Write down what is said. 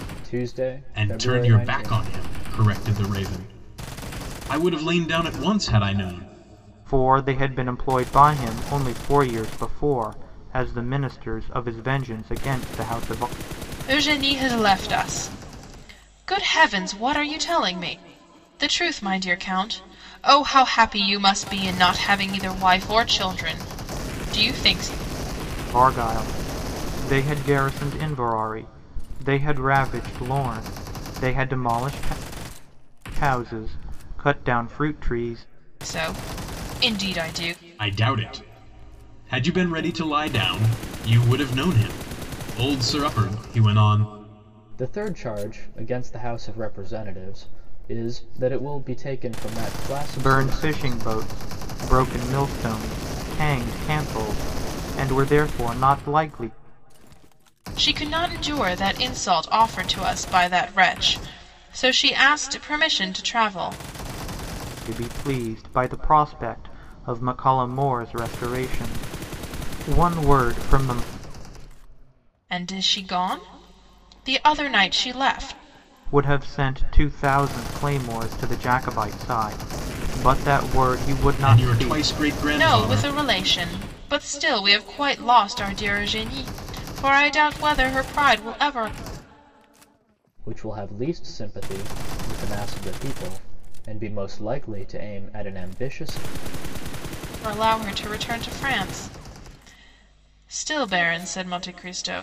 Tuesday, and turn your back on him, corrected the Raven. I would have lain down at once had I known. For they had been employed by him only 4 years before, as the ministers of his vengeance against the House of... Eugenie has left us. Good heavens, what are you telling me? The truth, my dear Count. Oh, how happy you must be in not having either wife or children. Do you think so? Argyle. They had garrisoned Inverary. They had ravaged Lorne. They had demolished houses, cut down fruit trees. So? Indeed I do. I doubt it. Had you been ready to lie down, you would have known him. Old Sir Uppard, he went on. The third charge against the House of Representatives is that it will be taken from that class of burned fishing boats, broken millstones, hanged cancels, and were therefore not likely. She could not endure that insult offered to us by that wretch, so she asked permission to travel. To be pleased by the prospect of McCollum More's restoration. One word from them. And is she gone? The other night she left. Would have sent 2,000 claymores to the Jacobite side, but that word he would not speak. And your twice-great-grandfather? No, with a relation, but still we have quite lost our dear Eugenie, for I doubt whether her pride will ever... Which will have least sympathy with the mass of the people, and be most likely to aim at an ambitious... or allow her to return to France. Still, Baron, said Monte Cristo,